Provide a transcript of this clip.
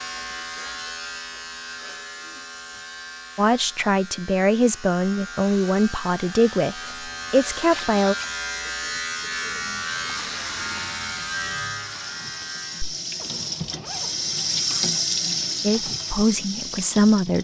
Watch tried to bury his bone with only one paw to dig with. It's kept by a... It posing it with some other